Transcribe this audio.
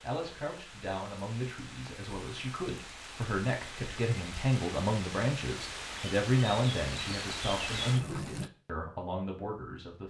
Alice crouched down among the trees as well as she could, for her neck kept getting entangled among the branches, and every now and then she had to stop and untwist it along the borders of the